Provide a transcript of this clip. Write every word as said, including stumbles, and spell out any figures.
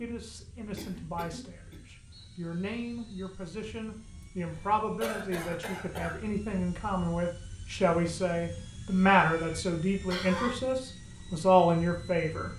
innocent bystanders. Your name, your position, the improbability that you could have anything in common with, shall we say, the matter that so deeply interests us was all in your favor.